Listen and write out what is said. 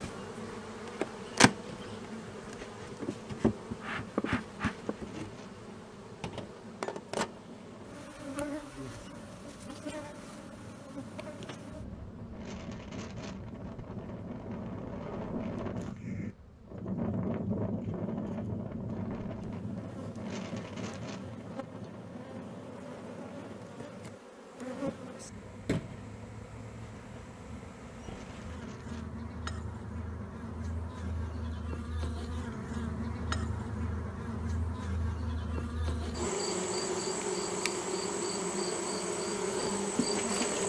(no speech)